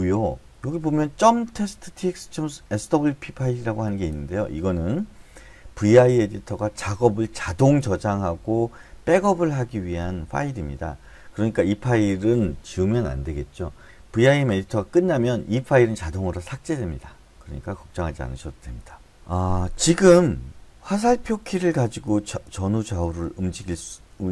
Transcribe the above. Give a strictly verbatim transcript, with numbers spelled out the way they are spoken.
요 여기 보면 .test.txt.swp 파일이라고 하는 게 있는데요. 이거는 브이아이 에디터가 작업을 자동 저장하고 백업을 하기 위한 파일입니다. 그러니까 이 파일은 지우면 안 되겠죠. 브이아이엠 에디터가 끝나면 이 파일은 자동으로 삭제됩니다. 그러니까 걱정하지 않으셔도 됩니다. 아, 지금 화살표 키를 가지고 저, 전후 좌우를 움직일 수